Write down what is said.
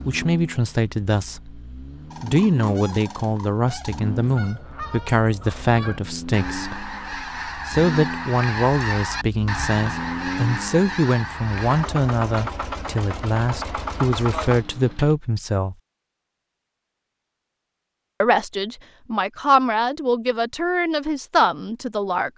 which may be translated thus: "Do you know what they call the rustic in the moon, who carries the faggot of sticks?" So that one vulgarly speaking says, and so he went from one to another, till at last he was referred to the Pope himself. Arrested, my comrade will give a turn of his thumb to the lark.